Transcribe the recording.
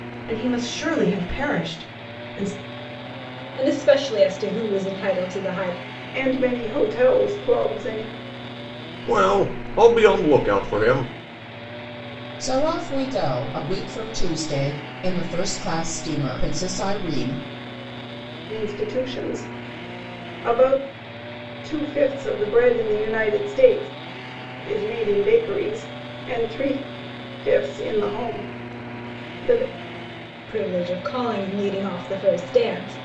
and he must surely have perished. And especially as to who was entitled to the high... And many hotels, clubs, and... Well, I'll be on the lookout for him. So off we go, a week from Tuesday, in the first-class steamer Princess Irene. Institutions. About 2/5 of the bread in the United States is made in bakeries, and 3/5 in the home. The privilege of calling and leading off the first dance.